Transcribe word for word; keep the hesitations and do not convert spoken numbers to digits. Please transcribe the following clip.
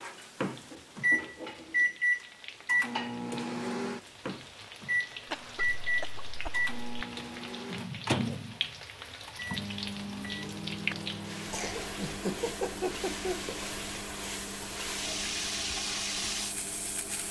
(no speech)